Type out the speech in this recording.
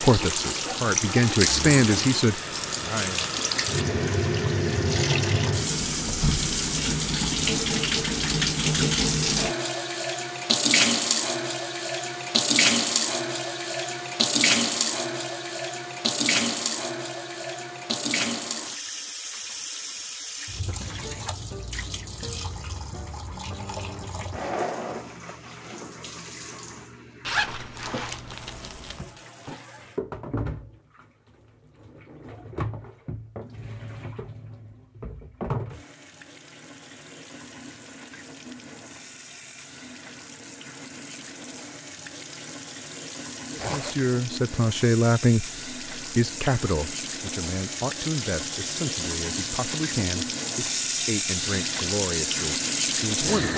Porthos' heart began to expand as he stood crying. Monsieur, said Planchet, laughing, is capital, which a man ought to invest as sensibly as he possibly can, to eat and drink gloriously to his worthy.